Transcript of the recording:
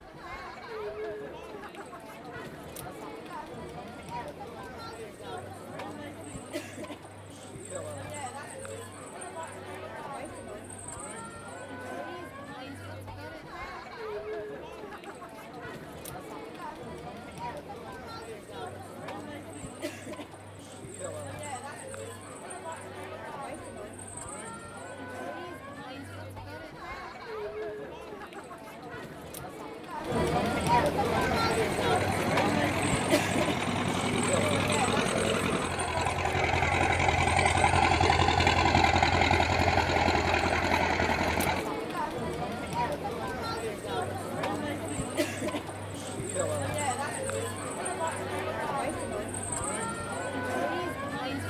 (no speech)